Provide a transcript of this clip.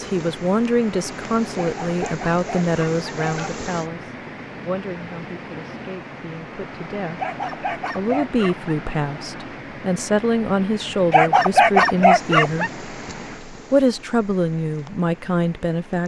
He was wandering disconsolately about the meadows round the palace, wondering how he could escape being put to death. A little bee flew past, and settling on his shoulder, whispered in his ear, "What is troubling you, my kind benefactor?"